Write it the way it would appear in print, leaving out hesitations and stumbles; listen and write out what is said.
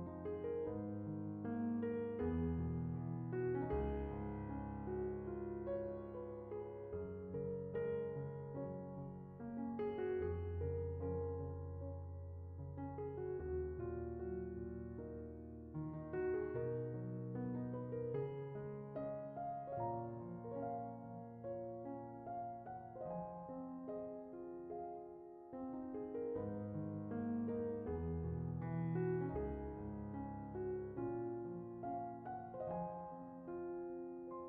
(no speech)